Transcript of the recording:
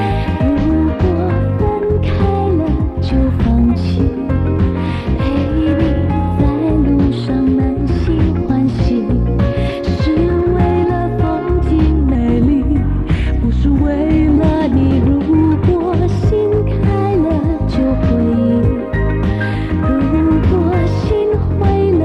(no speech)